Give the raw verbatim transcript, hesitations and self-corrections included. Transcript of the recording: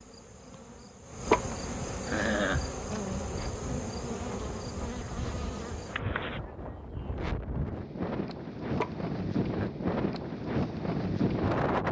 (no speech)